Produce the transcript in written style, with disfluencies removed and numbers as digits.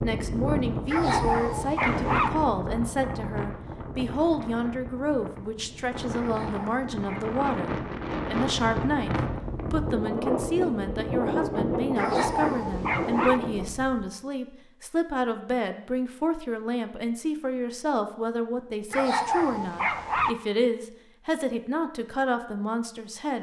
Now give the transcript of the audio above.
Next morning Venus ordered Psyche to be called, and said to her, "Behold yonder grove, which stretches along the margin of the water, and the sharp knife. Put them in concealment, that your husband may not discover them. And when he is sound asleep, slip out of bed, bring forth your lamp, and see for yourself whether what they say is true or not. If it is, hesitate not to cut off the monster's head